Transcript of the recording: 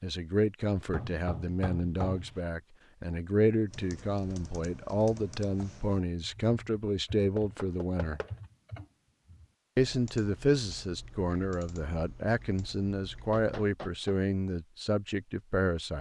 It's a great comfort to have the men and dogs back, and a greater to contemplate all the 10 ponies comfortably stabled for the winter. Adjacent to the physicist corner of the hut, Atkinson is quietly pursuing the subject of parasites.